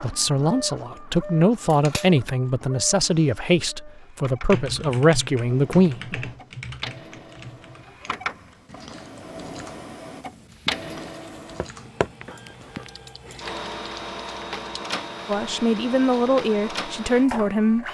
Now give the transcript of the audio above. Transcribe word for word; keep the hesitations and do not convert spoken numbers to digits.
But Sir Launcelot took no thought of anything but the necessity of haste for the purpose of rescuing the Queen. Blush made even the little ear. She turned toward him,